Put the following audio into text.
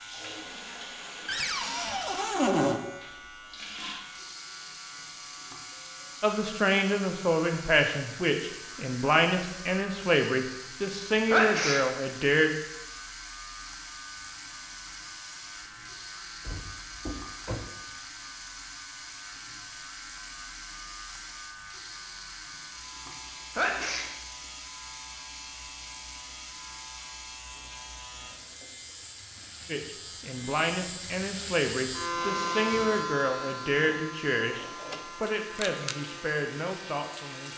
Of the strange and absorbing passion which, in blindness and in slavery, this singular girl had dared to cherish, but at present he spared no thought from himself.